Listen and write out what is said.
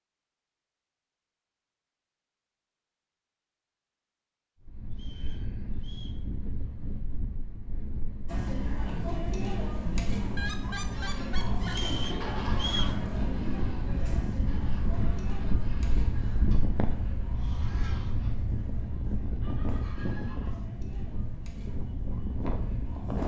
(no speech)